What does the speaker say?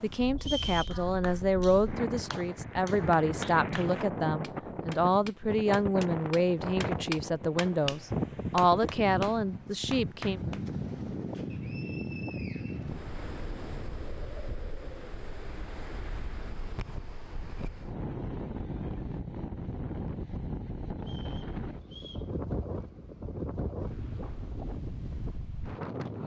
They came to the capital, and as they rode through the streets everybody stopped to look at them, and all the pretty young women waved handkerchiefs at the windows. All the cattle and the sheep came